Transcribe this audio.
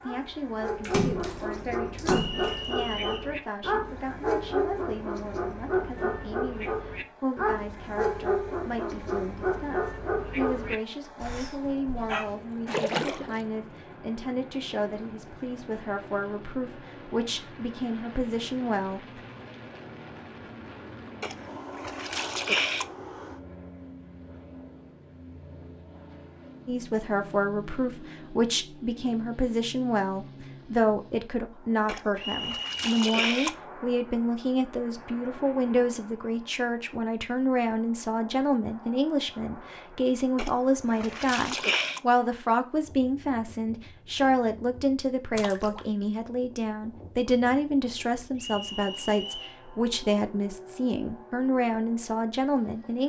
He actually was confused. That is very true. Yeah, and after that, she forgot that she was leaving Warner, not because of Amy, with whom Guy's character might be feeling disgust. He was gracious only to Lady Marvel, whom he treated with kindness, intended to show that he was pleased with her for a reproof which became her position well. Though it could not hurt him. In the morning we had been looking at those beautiful windows of the great church when I turned round and saw a gentleman, an Englishman, gazing with all his might at Guy. While the frock was being fastened, Charlotte looked into the prayer book Amy had laid down. They did not even distress themselves about sights which they had missed seeing. Turned round and saw a gentleman, an